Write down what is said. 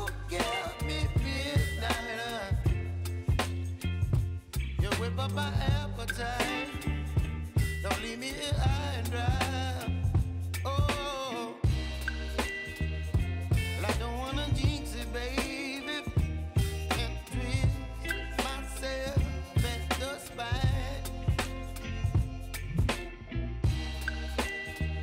give me midnight. You whip up my appetite. Don't leave me here high and dry. Oh, well, I don't wanna jinx it, baby, and twist myself at the spine.